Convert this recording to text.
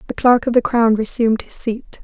The Clerk of the Crown resumed his seat.